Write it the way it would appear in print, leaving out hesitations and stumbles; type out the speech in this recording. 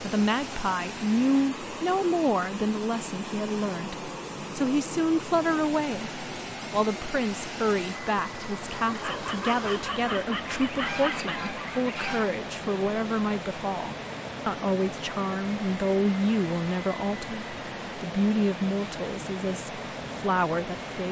But the magpie knew no more than the lesson he had learned, so he soon fluttered away, while the prince hurried back to his castle to gather together a troop of horsemen full of courage for whatever might befall. "Not always charm, though you will never alter. The beauty of mortals is as flower that fades.